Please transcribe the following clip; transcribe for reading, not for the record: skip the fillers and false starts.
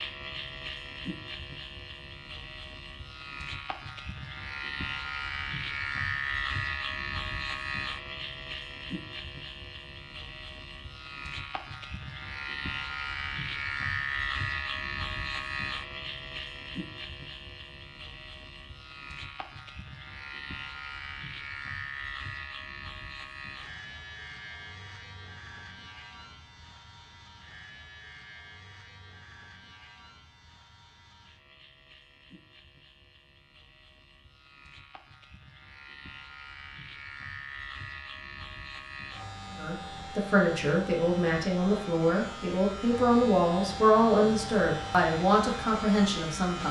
The furniture, the old matting on the floor, the old paper on the walls were all undisturbed by a want of comprehension of some kind.